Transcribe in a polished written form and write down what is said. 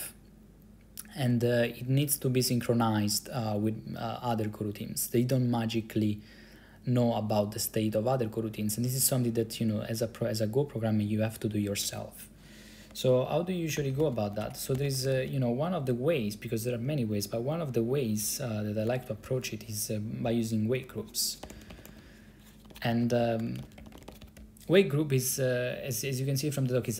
and it needs to be synchronized with other coroutines. They don't magically know about the state of other coroutines, and this is something that, you know, as a Go programmer, you have to do yourself. So how do you usually go about that? So there's you know, one of the ways, because there are many ways, but one of the ways that I like to approach it is by using wait groups. And wait group is, as you can see from the doc, is